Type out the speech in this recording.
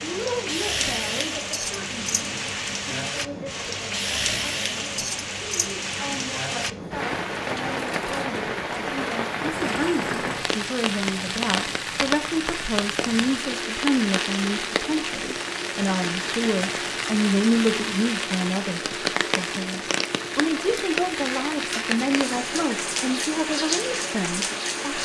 Directly proposed to nieces to Tanya from this country, and I am sure, and you made me look at you, grandmother, said Phyllis. And I do think over the lives of the men you like most, and see how they've arranged them.